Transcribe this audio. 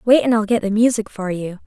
Wait and I'll get the music for you.